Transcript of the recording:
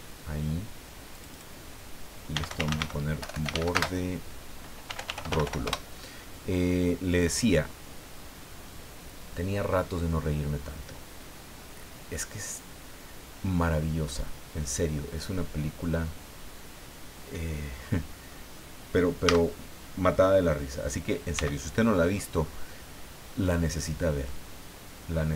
ahí. Y esto vamos a poner borde rótulo. Le decía, tenía ratos de no reírme tanto. Es que es maravillosa, en serio, es una película pero matada de la risa. Así que en serio, si usted no la ha visto, la necesita ver.